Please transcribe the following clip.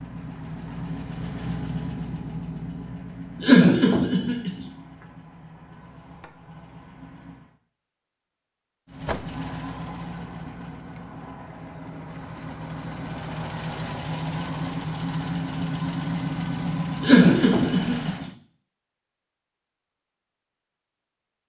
(no speech)